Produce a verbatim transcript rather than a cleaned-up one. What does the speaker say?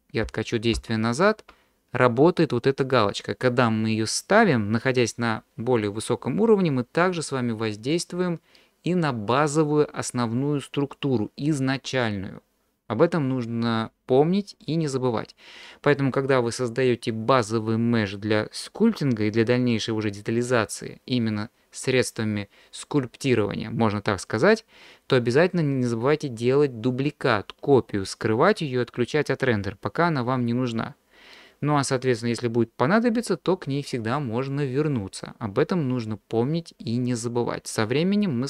я откачу действие назад, работает вот эта галочка. Когда мы ее ставим, находясь на более высоком уровне, мы также с вами воздействуем и на базовую основную структуру, изначальную. Об этом нужно помнить и не забывать. Поэтому, когда вы создаете базовый меш для скульптинга и для дальнейшей уже детализации именно средствами скульптирования, можно так сказать, то обязательно не забывайте делать дубликат, копию, скрывать ее и отключать от рендера, пока она вам не нужна. Ну а, соответственно, если будет понадобиться, то к ней всегда можно вернуться. Об этом нужно помнить и не забывать. Со временем мы